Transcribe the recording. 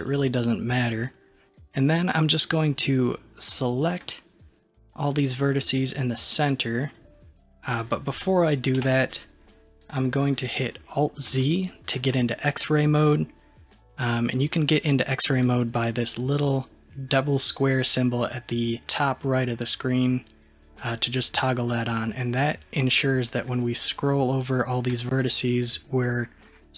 It really doesn't matter. And then I'm just going to select all these vertices in the center. But before I do that, I'm going to hit Alt-Z to get into X-ray mode. And you can get into X-ray mode by this little double square symbol at the top right of the screen to just toggle that on. And that ensures that when we scroll over all these vertices, we're